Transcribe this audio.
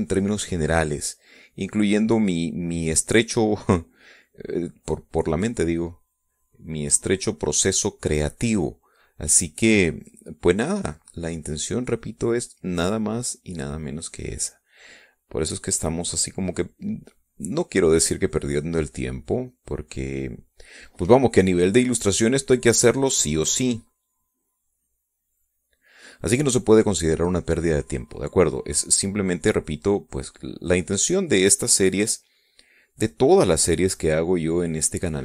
en términos generales, incluyendo mi estrecho, por la mente digo, mi estrecho proceso creativo. Así que, pues nada, la intención, repito, es nada más y nada menos que esa. Por eso es que estamos así como que, no quiero decir que perdiendo el tiempo, porque, pues vamos, que a nivel de ilustración esto hay que hacerlo sí o sí. Así que no se puede considerar una pérdida de tiempo, ¿de acuerdo? Es simplemente, repito, pues la intención de estas series, de todas las series que hago yo en este canal,